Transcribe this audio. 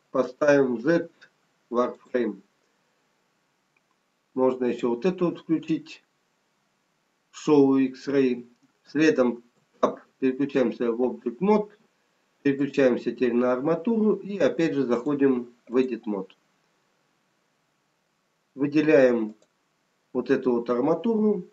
поставим Z Warframe. Можно еще вот это вот включить. Show X-Ray. Следом переключаемся в Object Mode. Переключаемся теперь на арматуру. И опять же заходим в Edit Mode. Выделяем вот эту вот арматуру.